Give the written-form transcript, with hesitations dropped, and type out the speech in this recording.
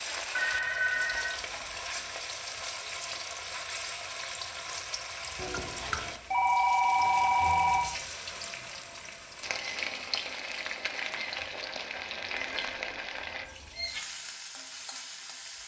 (no speech)